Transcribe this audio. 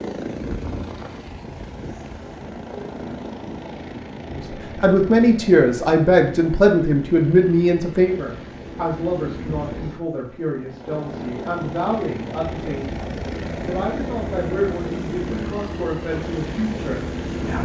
And with many tears, I begged and pled with him to admit me into favor, as lovers cannot control their furious jealousy, and vowing at the same time that I could not let word what he did would cross for offense in the future.